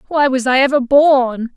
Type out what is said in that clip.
Why was I ever born?